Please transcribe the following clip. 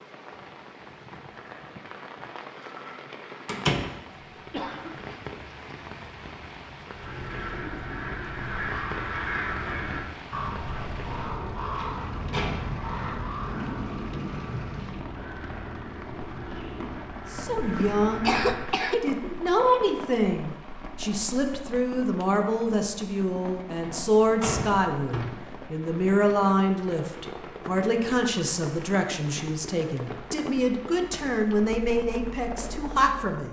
So young, he didn't know anything. She slipped through the marble vestibule and soared skyward in the mirror-lined lift, hardly conscious of the direction she was taking. Did me a good turn when they made Apex too hot for me.